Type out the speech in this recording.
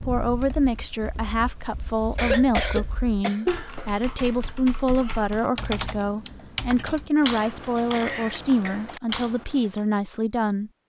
Pour over the mixture a half cupful of milk or cream, add a tablespoonful of butter or crisco, and cook in a rice boiler or steamer until the peas are nicely done.